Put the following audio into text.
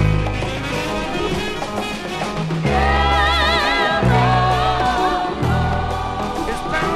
(no speech)